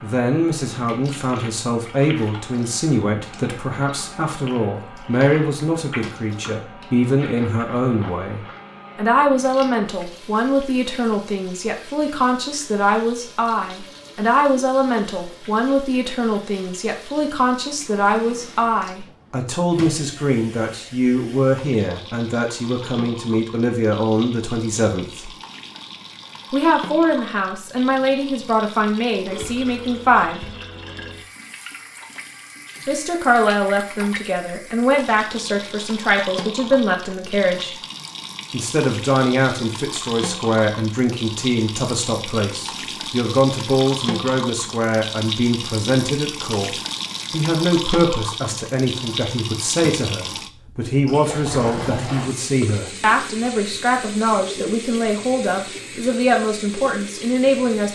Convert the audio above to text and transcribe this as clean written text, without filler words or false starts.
Then Mrs. Houghton found herself able to insinuate that perhaps, after all, Mary was not a good creature, even in her own way. And I was elemental, one with the eternal things, yet fully conscious that I was I. And I was elemental, one with the eternal things, yet fully conscious that I was I. I told Mrs. Green that you were here, and that you were coming to meet Olivia on the 27th. We have 4 in the house, and my lady has brought a fine maid, I see, making 5. Mr. Carlyle left them together, and went back to search for some trifles which had been left in the carriage. Instead of dining out in Fitzroy Square and drinking tea in Tavistock Place, you have gone to balls in Grosvenor Square and been presented at court. He had no purpose as to anything that he would say to her, but he was resolved that he would see her. Fact and every scrap of knowledge that we can lay hold of is of the utmost importance in enabling us